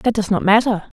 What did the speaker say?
That does not matter.